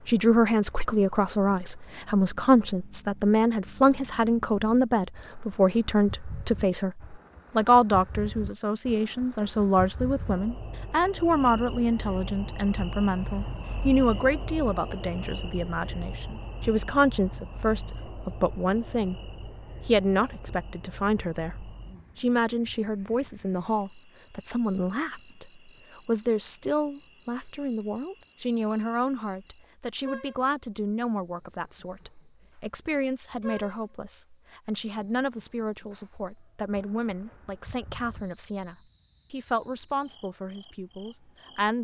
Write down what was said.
She drew her hands quickly across her eyes and was conscious that the man had flung his hat and coat on the bed before he turned to face her. Like all doctors whose associations are so largely with women, and who are moderately intelligent and temperamental, he knew a great deal about the dangers of the imagination. She was conscious at first of but one thing. He had not expected to find her there. She imagined she heard voices in the hall, that someone laughed. Was there still laughter in the world? She knew in her own heart that she would be glad to do no more work of that sort. Experience had made her hopeless, and she had none of the spiritual support that made women like St. Catherine of Siena. He felt responsible for his pupils, and